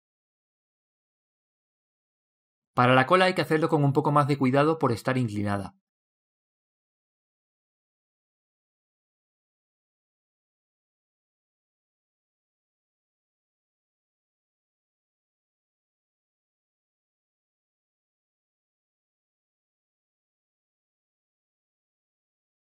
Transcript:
Para la cola hay que hacerlo con un poco más de cuidado por estar inclinada.